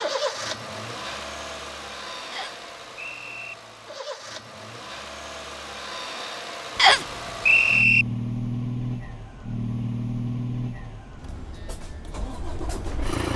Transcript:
(no speech)